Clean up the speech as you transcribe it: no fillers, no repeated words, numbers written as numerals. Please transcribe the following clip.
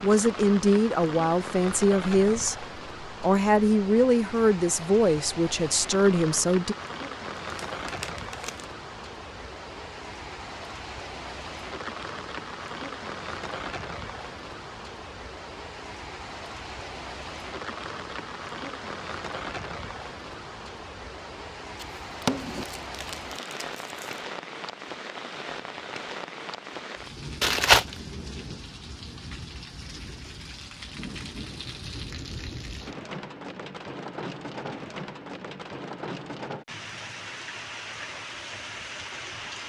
Was it indeed a wild fancy of his? Or had he really heard this voice which had stirred him so deep?